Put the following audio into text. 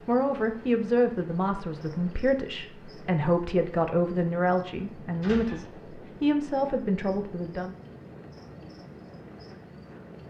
Moreover, he observed that the master was looking peartish, and hoped he had got over the neuralgia and rheumatism. He himself had been troubled with a